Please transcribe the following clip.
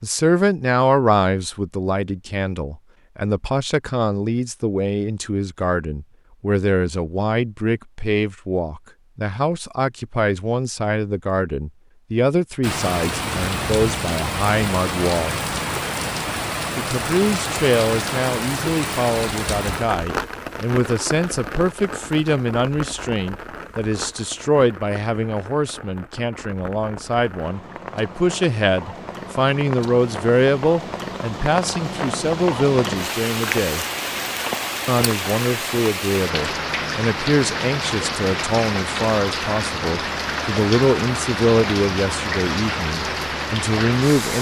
The servant now arrives with the lighted candle, and the Pasha Khan leads the way into his garden, where there is a wide brick-paved walk. The house occupies one side of the garden. The other 3 sides are enclosed by a high mud wall. The Tabriz Trail is now easily followed without a guide, and with a sense of perfect freedom and unrestraint that is destroyed by having a horseman cantering alongside one, I push ahead, finding the roads variable and passing through several villages during the day. Khan is wonderfully agreeable and appears anxious to atone as far as possible for the little incivility of yesterday evening and to remove